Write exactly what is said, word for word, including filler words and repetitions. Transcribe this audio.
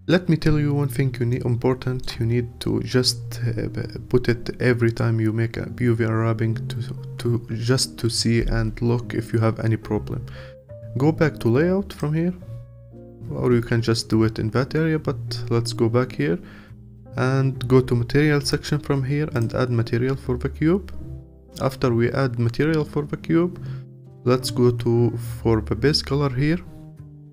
Let me tell you one thing you need important. You need to just uh, put it every time you make a P O V unwrapping to, to just to see and look if you have any problem. Go back to layout from here, or you can just do it in that area, but let's go back here and go to material section from here and add material for the cube. After we add material for the cube, let's go to for the base color here